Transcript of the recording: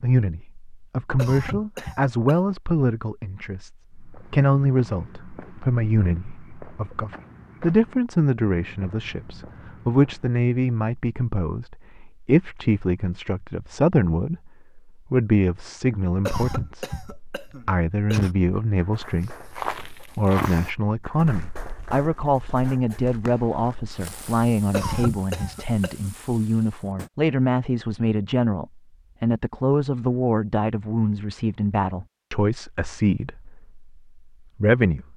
unity of commercial as well as political interests can only result from a unity of government. The difference in the duration of the ships of which the navy might be composed, if chiefly constructed of southern wood, would be of signal importance, either in the view of naval strength or of national economy. I recall finding a dead rebel officer lying on a table in his tent in full uniform. Later, Matthews was made a general, and at the close of the war died of wounds received in battle. Choice accede. Revenue